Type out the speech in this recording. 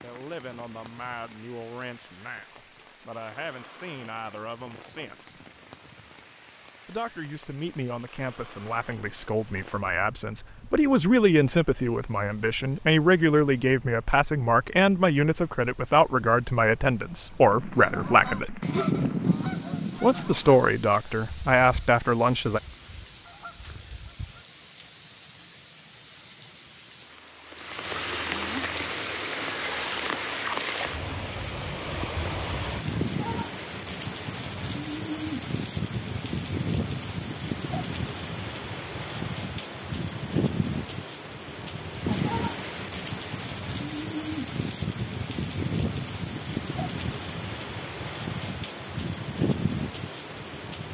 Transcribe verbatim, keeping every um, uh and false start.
They're living on the Mad Mule Ranch now, but I haven't seen either of them since. The doctor used to meet me on the campus and laughingly scold me for my absence, but he was really in sympathy with my ambition, and he regularly gave me a passing mark and my units of credit without regard to my attendance, or rather, lack of it. "What's the story, Doctor?" I asked after lunch as I...